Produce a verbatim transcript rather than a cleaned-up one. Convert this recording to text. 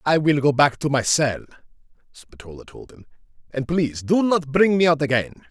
I will go back to my cell, Spatola told him. And please, do not bring me out again.